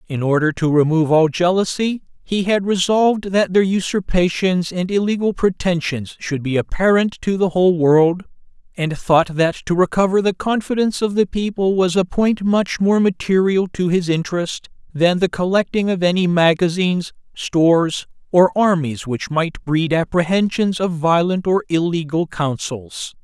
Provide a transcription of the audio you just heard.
In order to remove all jealousy, he had resolved that their usurpations and illegal pretensions should be apparent to the whole world, and thought that to recover the confidence of the people was a point much more material to his interest than the collecting of any magazines, stores, or armies which might breed apprehensions of violent or illegal counsels.